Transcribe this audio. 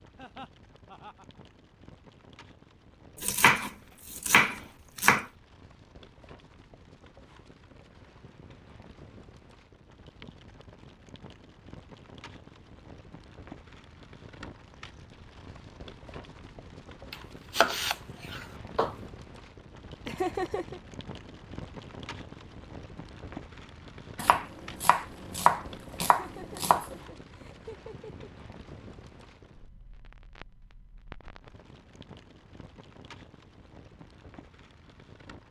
(no speech)